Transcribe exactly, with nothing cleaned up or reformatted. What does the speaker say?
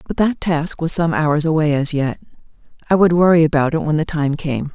but that task was some hours away as yet. I would worry about it when the time came.